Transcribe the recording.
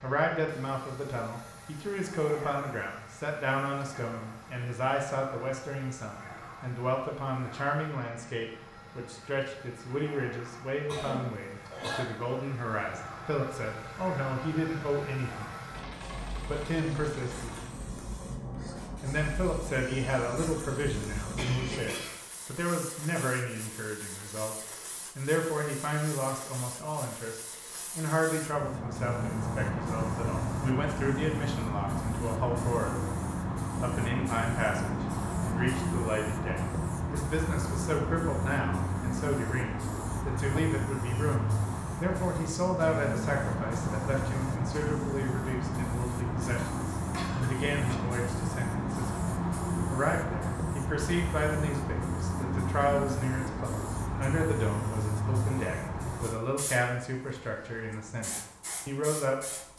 Arrived at the mouth of the tunnel, he threw his coat upon the ground, sat down on a stone, and his eyes sought the westering sun, and dwelt upon the charming landscape which stretched its woody ridges, wave upon wave, to the golden horizon. Philip said, "Oh no, he didn't owe anything." But Tim persisted. And then Philip said he had a little provision now, and he shared. But there was never any encouraging result, and therefore he finally lost almost all interest, and hardly troubled himself to inspect results at all. We went through the admission locks into a hull corridor, up an incline passage, and reached the lighted deck. His business was so crippled now, and so deranged, that to leave it would be ruin. Therefore he sold out at a sacrifice that left him considerably reduced in worldly possessions, and began his voyage to San Francisco. Arrived there, he perceived by the newspapers that the trial was near its close. Under the dome was its open deck, with a little cabin superstructure in the center. He rose up,